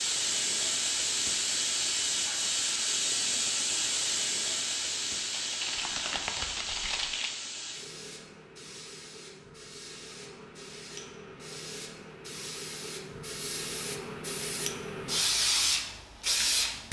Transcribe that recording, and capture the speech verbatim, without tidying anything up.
(no speech)